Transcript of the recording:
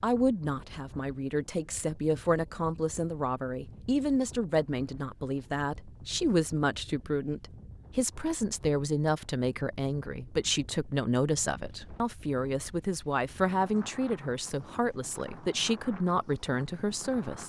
I would not have my reader take Sepia for an accomplice in the robbery. Even Mr. Redmain did not believe that. She was much too prudent. His presence there was enough to make her angry, but she took no notice of it. Now furious with his wife for having treated her so heartlessly that she could not return to her service.